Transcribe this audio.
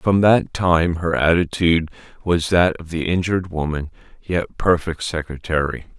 From that time, her attitude was that of the injured woman, yet perfect secretary.